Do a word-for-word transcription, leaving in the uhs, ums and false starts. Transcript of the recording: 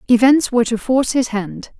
Events were to force his hand.